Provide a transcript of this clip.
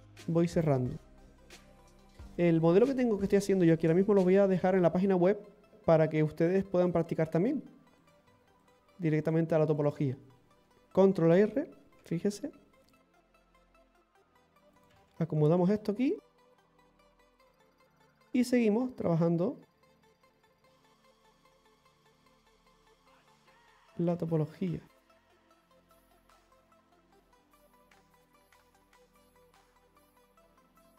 voy cerrando. El modelo que estoy haciendo yo aquí ahora mismo lo voy a dejar en la página web para que ustedes puedan practicar también directamente a la topología. Control R, fíjese. Acomodamos esto aquí y seguimos trabajando la topología.